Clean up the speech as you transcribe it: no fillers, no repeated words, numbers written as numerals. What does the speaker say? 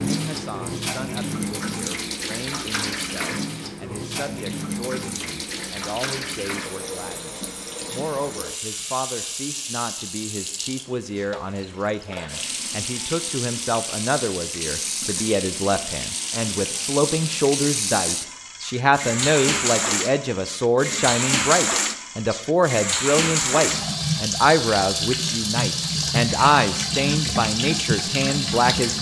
King Hassan, son of Al-Wazir, reigned in his stead, and his subjects joyed in him, and all his days were gladdened. Moreover, his father ceased not to be his chief wazir on his right hand, and he took to himself another wazir to be at his left hand. And with sloping shoulders dight, she hath a nose like the edge of a sword shining bright, and a forehead brilliant white, and eyebrows which unite, and eyes stained by nature's hand black as